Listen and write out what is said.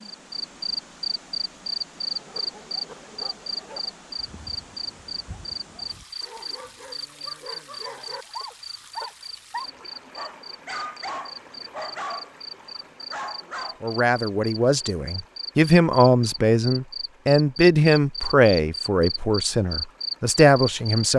Or rather, what he was doing. Give him alms, Bazin, and bid him pray for a poor sinner, establishing himself